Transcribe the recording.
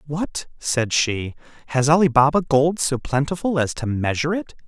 "What," said she, "has Ali Baba gold so plentiful as to measure it?"